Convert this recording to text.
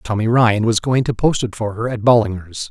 Tommy Ryan was going to post it for her at Ballinger's.